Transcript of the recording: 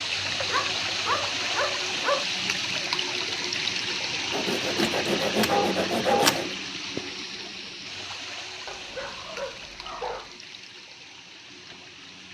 (no speech)